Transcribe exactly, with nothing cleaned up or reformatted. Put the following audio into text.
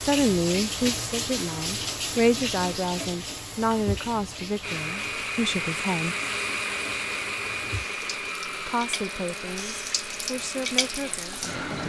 Suddenly, he stood at Mom, raised his eyebrows and nodded across to Victor, who shook his head. Costly playthings, which served no purpose,